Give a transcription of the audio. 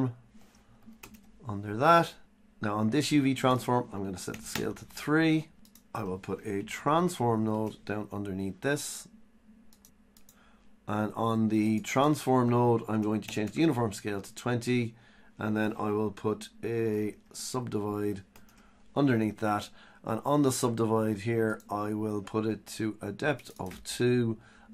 under that. Now on this UV transform, I'm going to set the scale to 3. I will put a transform node down underneath this. And on the transform node, I'm going to change the uniform scale to 20. And then I will put a subdivide underneath that. And on the subdivide here, I will put it to a depth of 2.